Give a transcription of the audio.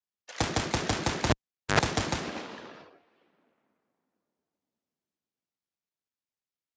(no speech)